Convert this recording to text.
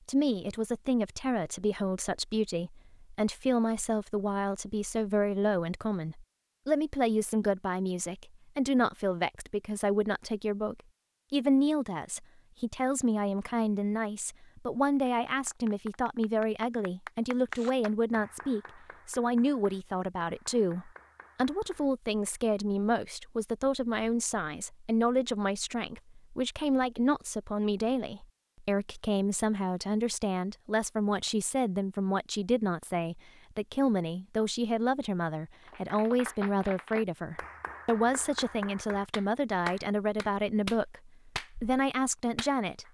To me it was a thing of terror to behold such beauty, and feel myself the while to be so very low and common. Let me play you some goodbye music, and do not feel vexed because I would not take your book. Even Neil does. He tells me I am kind and nice, but one day I asked him if he thought me very ugly, and he looked away and would not speak, so I knew what he thought about it too. And what of all things scared me most was the thought of my own size and knowledge of my strength, which came like knots upon me daily. Eric came somehow to understand, less from what she said than from what she did not say, that Kilmeny, though she had loved her mother, had always been rather afraid of her. There was such a thing until after Mother died and I read about it in a book. Then I asked Aunt Janet,